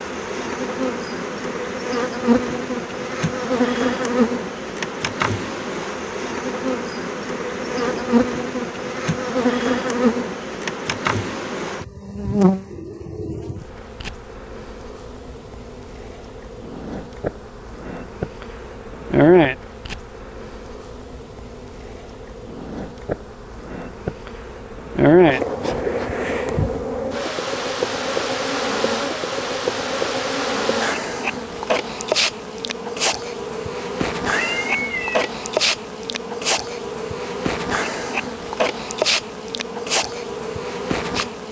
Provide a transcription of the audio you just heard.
All right. All right.